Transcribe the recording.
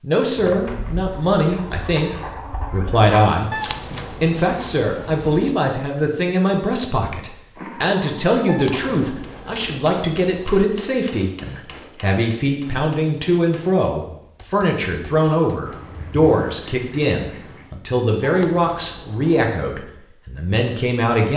"No, sir, not money, I think," replied I. "In fact, sir, I believe I have the thing in my breast pocket. And to tell you the truth, I should like to get it put in safety." Heavy feet pounding to and fro, furniture thrown over, doors kicked in, until the very rocks re echoed, and the men came out again.